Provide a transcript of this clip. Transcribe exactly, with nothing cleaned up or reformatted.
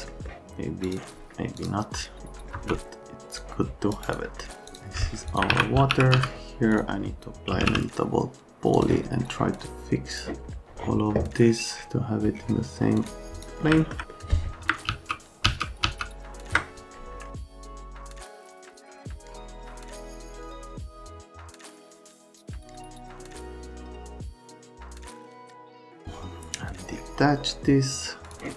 Maybe, maybe not, but it's good to have it. This is our water. Here I need to apply a double poly and try to fix all of this to have it in the same plane. And detach this.